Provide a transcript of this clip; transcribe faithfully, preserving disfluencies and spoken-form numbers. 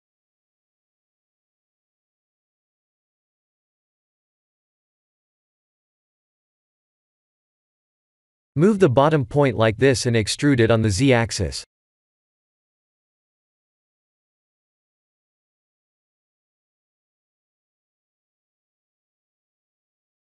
Move the bottom point like this and extrude it on the Z-axis.